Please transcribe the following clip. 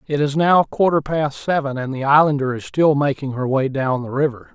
It is now 7:15 and the Islander is still making her way down the river.